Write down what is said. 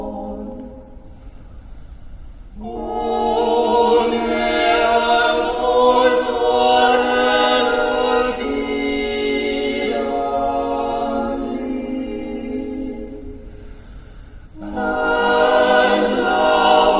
(no speech)